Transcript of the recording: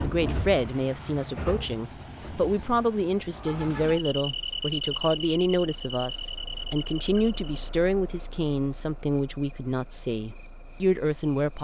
The great Fred may have seen us approaching, but we probably interested him very little, for he took hardly any notice of us, and continued to be stirring with his cane something which we could not see. Earthenware